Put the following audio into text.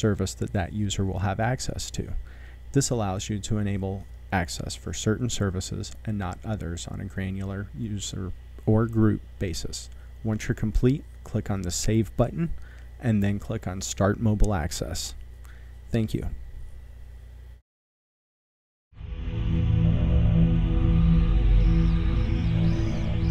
service that user will have access to. This allows you to enable access for certain services and not others on a granular user or group basis. Once you're complete, click on the Save button and then click on Start Mobile Access. Thank you.